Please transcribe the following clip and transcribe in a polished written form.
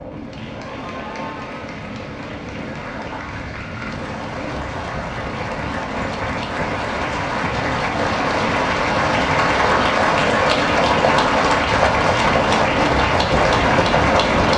(no speech)